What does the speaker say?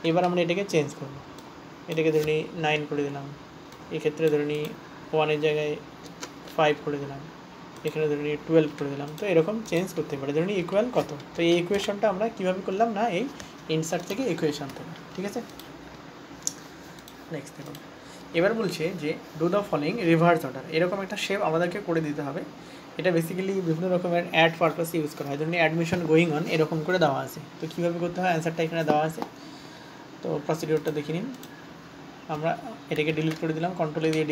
এবার আমরা এটাকে চেঞ্জ করব। এটাকে ধরে নিই 9 করে দিলাম, এক্ষেত্রে ধরে নিই 1 জায়গায় 5 করে দিলাম, এখানে ধরে নিই 12 করে দিলাম। তো এরকম চেঞ্জ করতে পারে। ধরে নিই ইকুয়াল কত। তো এই ইকুয়েশনটা আমরা কীভাবে করলাম না, এই ইনসার্ট থেকে ইকুয়েশন থেকে। ঠিক আছে, নেক্সট দেখুন। এবার বলছে যে do the following reverse order. এরকম একটা শেপ আমাদেরকে করে দিতে হবে। এটা বেসিক্যালি বিভিন্ন রকমের অ্যাড পারপাসে ইউজ করা হয়। ধরুন অ্যাডমিশন গোয়িং অন এরকম করে দেওয়া আছে। তো কীভাবে করতে হয়, অ্যান্সারটা এখানে দেওয়া আছে। তো প্রসিডিওরটা দেখে নিন। আমরা এটাকে ডিলিট করে দিলাম, কন্ট্রোল দিয়ে